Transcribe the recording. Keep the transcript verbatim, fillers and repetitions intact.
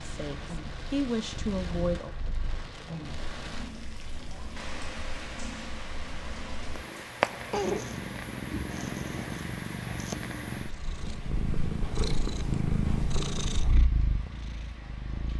sake, he wished to avoid